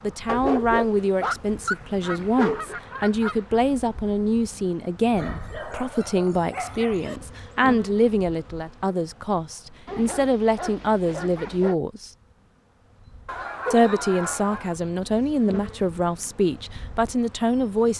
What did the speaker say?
The town rang with your expensive pleasures once, and you could blaze up on a new scene again, profiting by experience and living a little at others' cost, instead of letting others live at yours. Turbidity and sarcasm not only in the matter of Ralph's speech, but in the tone of voice